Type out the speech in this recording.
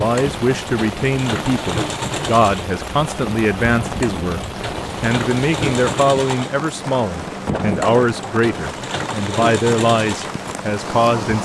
Allies wish to retain the people. God has constantly advanced his work, and been making their following ever smaller, and ours greater, and by their lies has caused